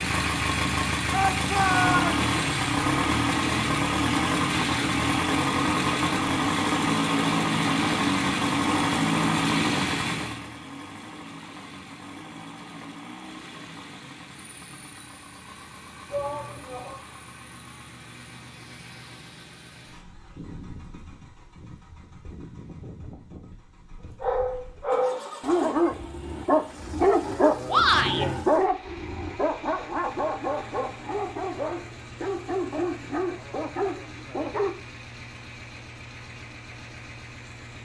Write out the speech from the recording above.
(no speech)